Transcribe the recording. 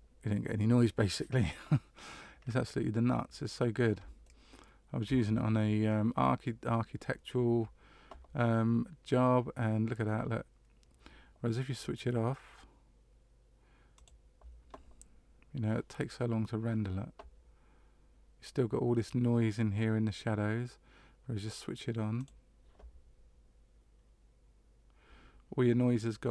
We didn't get any noise basically. It's absolutely the nuts. It's so good. I was using it on a architectural job, and look at that, look. Whereas if you switch it off, you know, it takes so long to render it. You still got all this noise in here in the shadows, whereas just switch it on, all your noise is gone.